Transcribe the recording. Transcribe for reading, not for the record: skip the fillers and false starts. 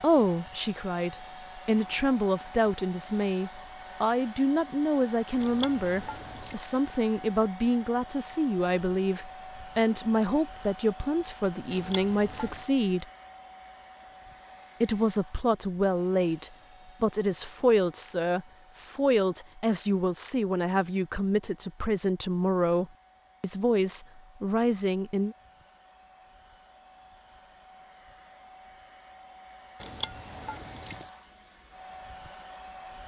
"Oh!" she cried, in a tremble of doubt and dismay, "I do not know as I can remember. Something about being glad to see you, I believe, and my hope that your plans for the evening might succeed." "It was a plot well laid, but it is foiled, sir, foiled, as you will see when I have you committed to prison to morrow." His voice, rising in